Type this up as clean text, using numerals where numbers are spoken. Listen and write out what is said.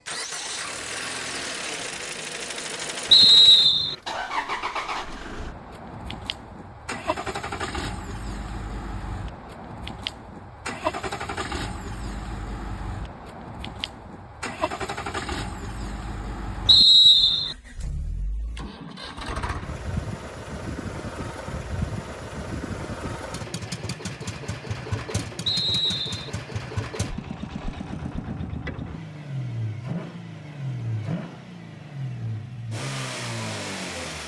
(no speech)